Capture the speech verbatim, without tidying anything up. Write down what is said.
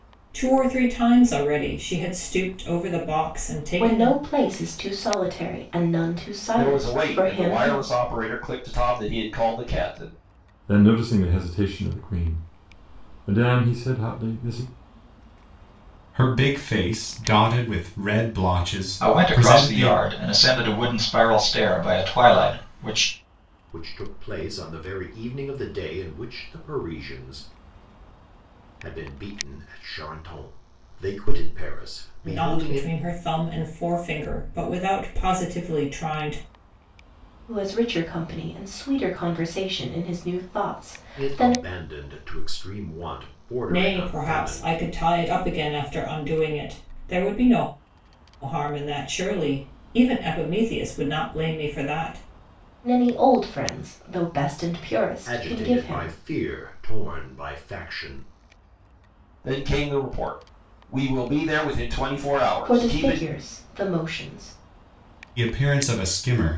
Two or three times already she had stooped over the box and taken... When no place is too solitary and none too silent there was a wait, for him. The wireless operator clicked to Tom that he had called the captain. Then, noticing the hesitation of the Queen, "Madame," he said hotly, "is it?" Her big face, dotted with red blotches... I went across the yard and ascended a wooden spiral stair by a twilight, which... which took place on the very evening of the day in which the Parisians had been beaten at Charenton. They quitted Paris, knocked between her thumb and forefinger, but without positively trying to... Who has richer company and sweeter conversation in his new thoughts than... abandoned to extreme want, bordering Nay, perhaps famine. I could tie it up again after undoing it. There would be no harm in that, surely. Even Epimetheus would not blame me for that. Many old friends, though best and purest, agitated can give him. By fear, torn by faction. Then came the report. We will be there within twenty-four hours. For the Keep figures, it... the motions. The appearance of a skimmer